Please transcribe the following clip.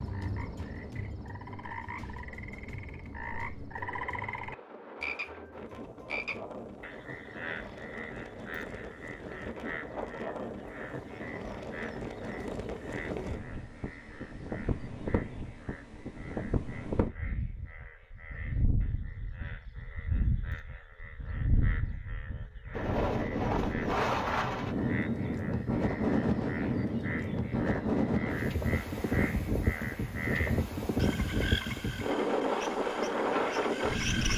(no speech)